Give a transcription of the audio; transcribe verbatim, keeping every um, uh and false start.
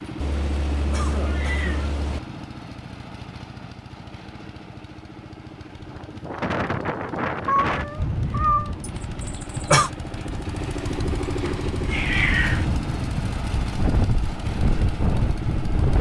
(no speech)